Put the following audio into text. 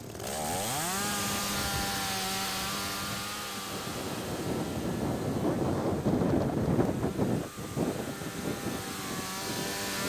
(no speech)